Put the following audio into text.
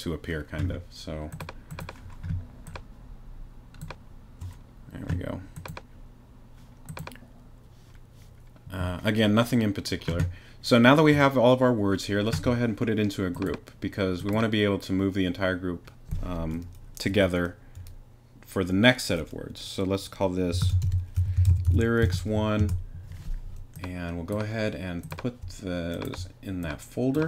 to appear, kind of. So there we go. Again, nothing in particular. So now that we have all of our words here, let's go ahead and put it into a group, because we want to be able to move the entire group together for the next set of words. So let's call this lyrics 1, and we'll go ahead and put those in that folder.